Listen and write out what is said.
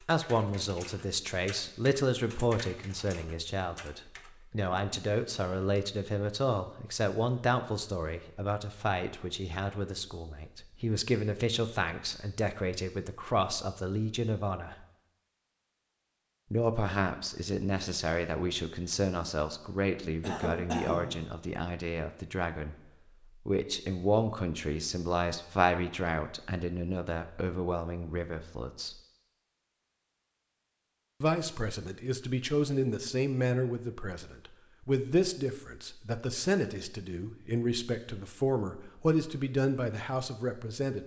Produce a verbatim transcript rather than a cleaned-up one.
As one result of this trace, little is reported concerning his childhood. No anecdotes are related of him at all, except one doubtful story about a fight which he had with a schoolmate. He was given official thanks and decorated with the Cross of the Legion of Honor. Nor perhaps is it necessary that we should concern ourselves greatly regarding the origin of the idea of the dragon, which in one country symbolized fiery drought and in another overwhelming river floods. Vice President is to be chosen in the same manner with the President, with this difference, that the Senate is to do, in respect to the former, what is to be done by the House of Representatives.